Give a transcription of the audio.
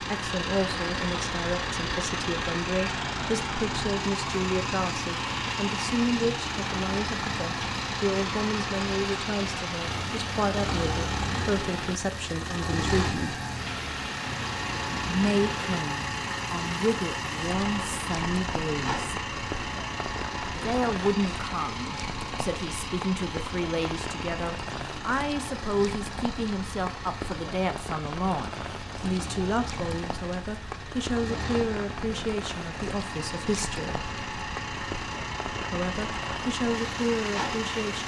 Excellent also in its direct simplicity of rendering is the picture of Miss Julia Darcy, and the scene in which, at the moment of the death, the old woman's memory returns to her is quite admirable, both in conception and in treatment. May came, and with it warm sunny breeze. "There wouldn't come," said he, speaking to the three ladies together. "I suppose he's keeping himself up for the dance on the lawn." In these two last volumes, however, he shows a clearer appreciation of the office of history.